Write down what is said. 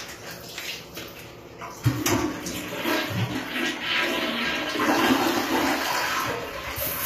(no speech)